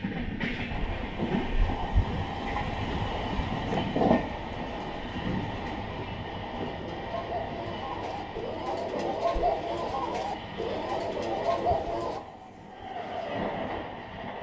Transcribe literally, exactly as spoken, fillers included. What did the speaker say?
(no speech)